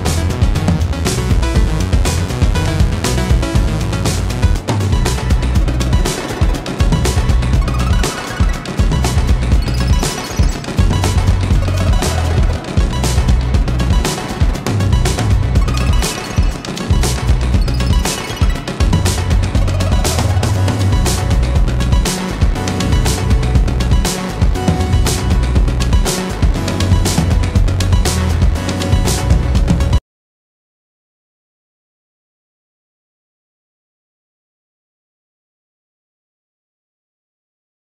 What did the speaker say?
(no speech)